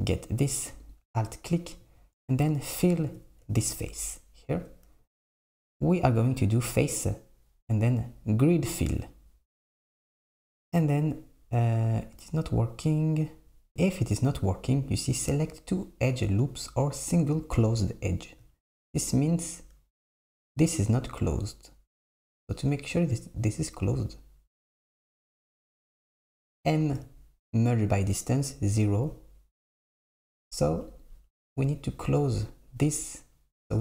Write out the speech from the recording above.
get this, alt click, and then fill this face here. We are going to do face and then grid fill. And then it's not working. If it is not working, you see select 2 edge loops or single closed edge. This means this is not closed. So to make sure this is closed, M merge by distance 0. So we need to close this.